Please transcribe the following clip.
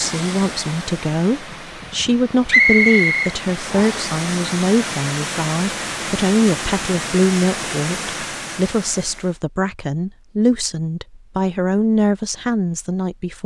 Elsie wants me to go. She would not have believed that her third sign was no fairy flower, but only a petal of blue milkwort, little sister of the bracken, loosened by her own nervous hands the night before.